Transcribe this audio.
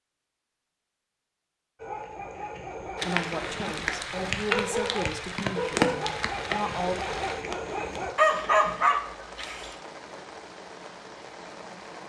And on what terms? All who will be so good as to communicate. Not all.